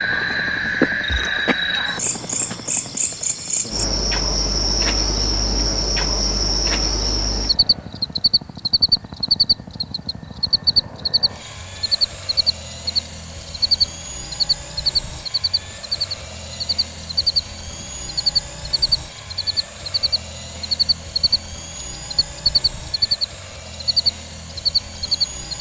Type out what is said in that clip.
(no speech)